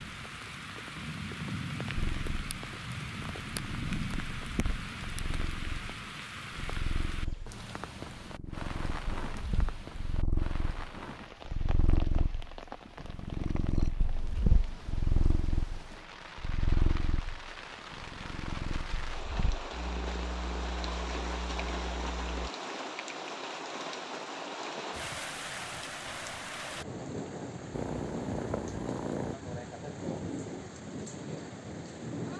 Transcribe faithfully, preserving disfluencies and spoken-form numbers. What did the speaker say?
(no speech)